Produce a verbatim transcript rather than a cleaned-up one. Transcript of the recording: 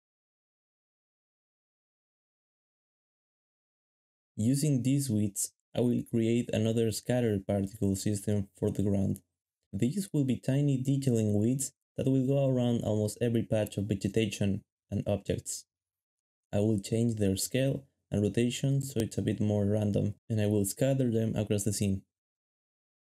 Using these widths, I will create another scattered particle system for the ground. These will be tiny detailing widths that will go around almost every patch of vegetation and objects. I will change their scale and rotation so it's a bit more random, and I will scatter them across the scene.